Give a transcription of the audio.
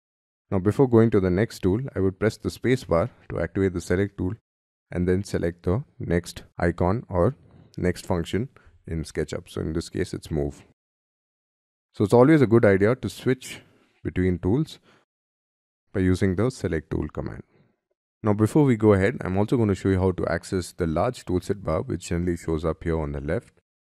Now before going to the next tool, I would press the space bar to activate the select tool and then select the next icon or next function in SketchUp. So in this case it's move. So it's always a good idea to switch between tools by using the select tool command. Now before we go ahead, I'm also going to show you how to access the large toolset bar, which generally shows up here on the left.